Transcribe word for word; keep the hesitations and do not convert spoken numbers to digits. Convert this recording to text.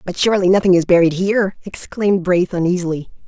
"But surely nothing is buried here," exclaimed Braith uneasily.